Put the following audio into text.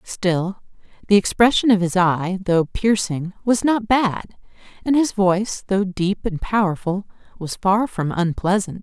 Still, the expression of his eye, though piercing, was not bad, and his voice, though deep and powerful, was far from unpleasant.